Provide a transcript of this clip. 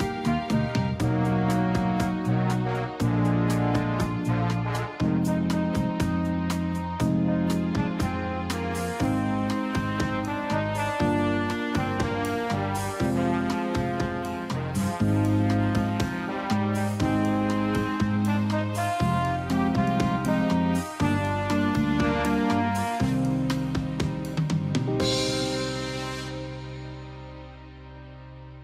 (no speech)